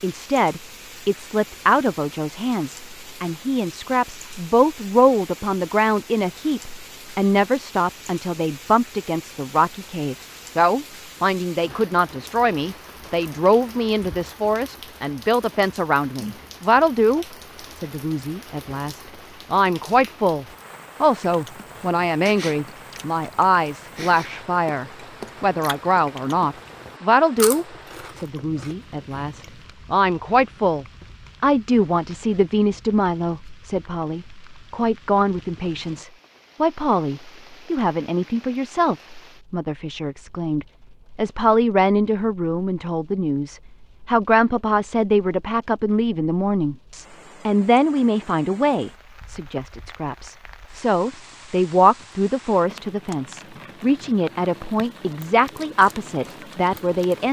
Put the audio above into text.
Instead, it slipped out of Ojo's hands, and he and Scraps both rolled upon the ground in a heap and never stopped until they bumped against the rocky cave. So, finding they could not destroy me, they drove me into this forest and built a fence around me. "That'll do," said the Woozy at last. "I'm quite full. Also, when I am angry, my eyes flash fire, whether I growl or not." "That'll do," said the Woozy at last. "I'm quite full." "I do want to see the Venus de Milo," said Polly, quite gone with impatience. "Why, Polly, you haven't anything for yourself," Mother Fisher exclaimed, as Polly ran into her room and told the news, how Grandpapa said they were to pack up and leave in the morning. "And then we may find a way," suggested Scraps. So they walked through the forest to the fence, reaching it at a point exactly opposite that where they had entered.